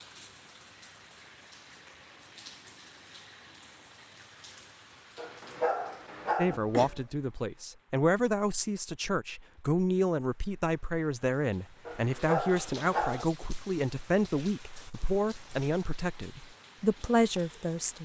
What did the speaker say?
Savor wafted through the place, and wherever thou seest a church, go kneel and repeat thy prayers therein, and if thou hearest an outcry, go quickly and defend the weak, the poor, and the unprotected. The pleasure thirsty.